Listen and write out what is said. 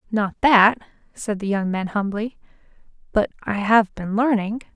"Not that," said the young man humbly, "but I have been learning."